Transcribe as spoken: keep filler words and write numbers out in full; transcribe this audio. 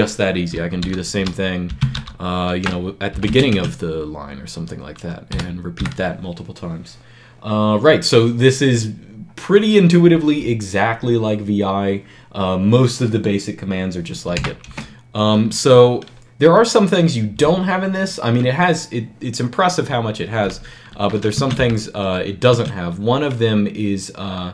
just that easy. I can do the same thing, uh, you know, at the beginning of the line or something like that, and repeat that multiple times. Uh, right, so this is pretty intuitively exactly like V I. Uh, most of the basic commands are just like it. Um, so there are some things you don't have in this. I mean, it has, it, it's impressive how much it has, uh, but there's some things uh, it doesn't have. One of them is uh,